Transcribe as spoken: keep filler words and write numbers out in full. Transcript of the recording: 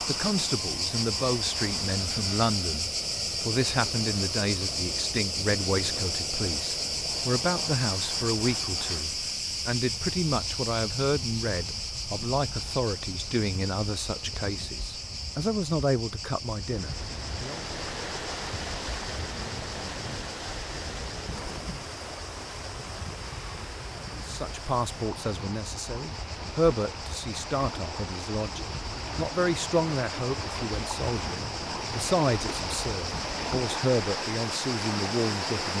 The constables and the Bow Street men from London, for this happened in the days of the extinct red waistcoated police, were about the house for a week or two, and did pretty much what I have heard and read of like authorities doing in other such cases. As I was not able to cut my dinner, such passports as were necessary, Herbert to see start-up at his lodging. Not very strong that hope if you went soldiering. Besides, it's absurd. Of course Herbert, beyond soothing the warm grip of